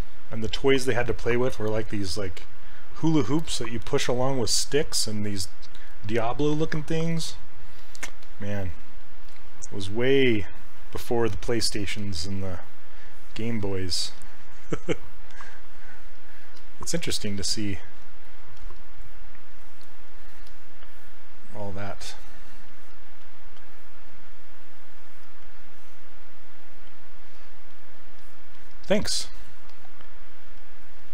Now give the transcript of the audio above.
and the toys they had to play with were like these like hula hoops that you push along with sticks, and these Diablo looking things. Man, it was way before the PlayStations and the Game Boys. It's interesting to see all that. Thanks.